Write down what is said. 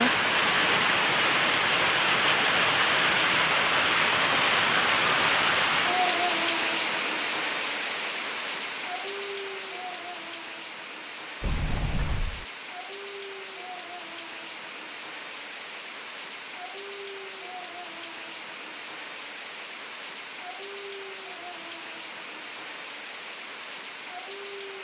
(no speech)